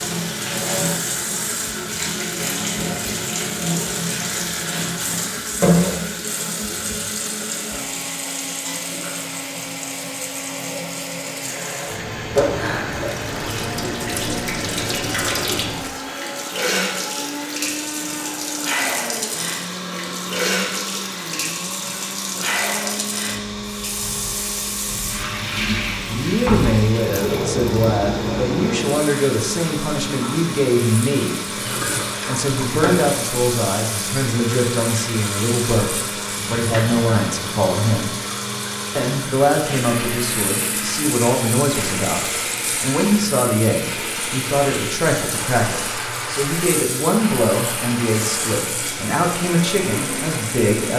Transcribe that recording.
You may live, said Vlad, but you shall undergo the same punishment you gave me. And so he burned out the bull's eyes and turned him adrift on the sea in a little boat, but he had no lines to follow him. Then the lad came up with his sword to see what all the noise was about, and when he saw the egg, he thought it a trifle to crack it. So he gave it one blow, and the egg split, and out came a chicken as big